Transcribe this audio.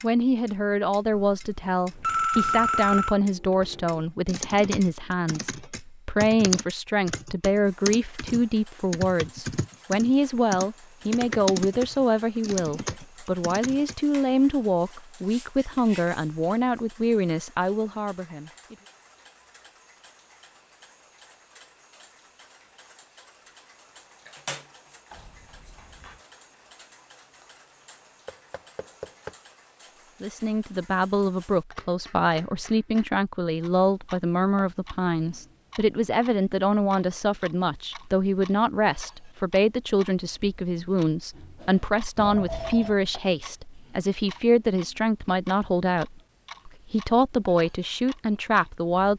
When he had heard all there was to tell, he sat down upon his doorstone with his head in his hands, praying for strength to bear a grief too deep for words. When he is well, he may go whithersoever he will, but while he is too lame to walk, weak with hunger, and worn out with weariness, I will harbour him. Listening to the babble of a brook close by, or sleeping tranquilly, lulled by the murmur of the pines. But it was evident that Onawandah suffered much, though he would not rest, forbade the children to speak of his wounds, and pressed on with feverish haste, as if he feared that his strength might not hold out. He taught the boy to shoot and trap the wild